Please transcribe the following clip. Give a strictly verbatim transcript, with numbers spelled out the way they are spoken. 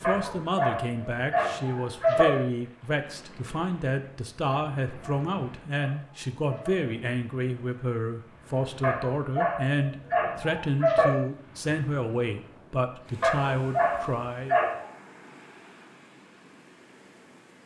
Foster mother came back. She was very vexed to find that the star had flown out, and she got very angry with her foster daughter and threatened to send her away. But the child cried.